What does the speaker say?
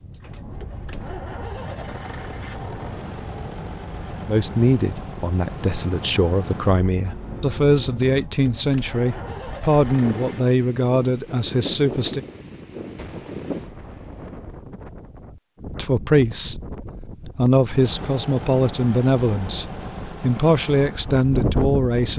most needed on that desolate shore of the Crimea. Philosophers of the 18th century pardoned what they regarded as his superstition for priests, and of his cosmopolitan benevolence, impartially extended to all races